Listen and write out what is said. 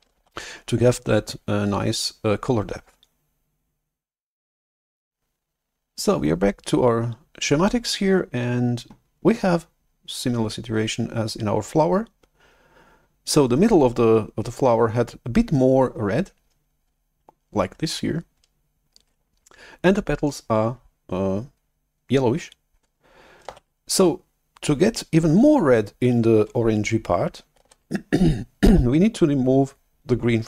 to get that nice color depth. So we are back to our schematics here, and we have similar situation as in our flower. So the middle of the flower had a bit more red, like this here, and the petals are yellowish. So to get even more red in the orangey part, we need to remove the green